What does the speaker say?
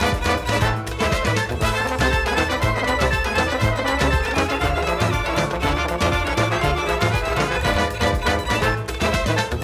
(no speech)